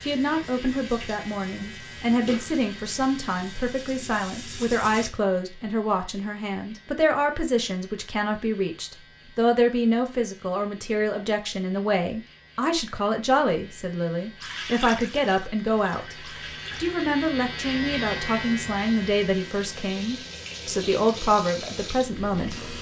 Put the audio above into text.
She had not opened her book that morning, and had been sitting for some time perfectly silent, with her eyes closed and her watch in her hand. But there are positions which cannot be reached, though there be no physical or material objection in the way. "I should call it jolly," said Lily, "if I could get up and go out. Do you remember lecturing me about talking slang the day that he first came?" said the old proverb at the present moment.